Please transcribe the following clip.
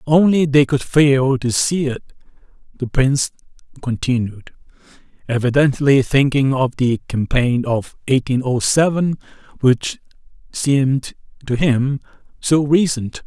Only they could fail to see it, the prince continued, evidently thinking of the campaign of 1807, which seemed to him so recent.